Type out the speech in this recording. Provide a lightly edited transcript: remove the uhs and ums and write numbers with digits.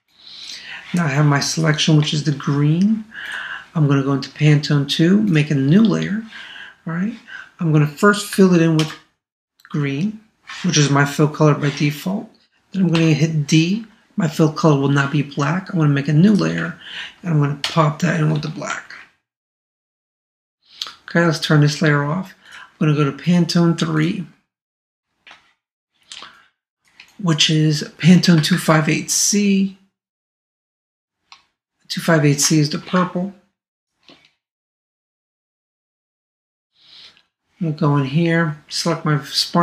Now I have my selection, which is the green. I'm going to go into Pantone 2, make a new layer. All right. I'm going to first fill it in with green, which is my fill color by default. Then I'm going to hit D. My fill color will not be black. I'm going to make a new layer, and I'm going to pop that in with the black. Okay, let's turn this layer off. I'm going to go to Pantone 3, which is Pantone 258C. 258C is the purple. I'm going to go in here, select my spark.